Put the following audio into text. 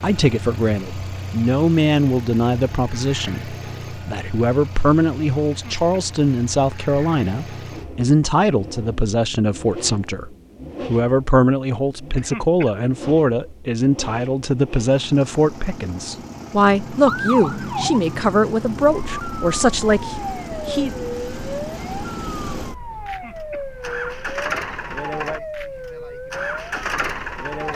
I take it for granted, no man will deny the proposition that whoever permanently holds Charleston in South Carolina is entitled to the possession of Fort Sumter. Whoever permanently holds Pensacola in Florida is entitled to the possession of Fort Pickens. Why, look you, she may cover it with a brooch, or such like he...